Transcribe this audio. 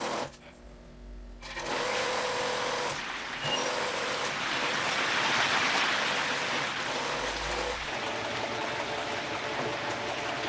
(no speech)